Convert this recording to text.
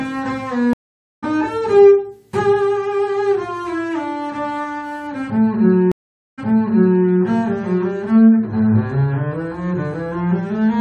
(no speech)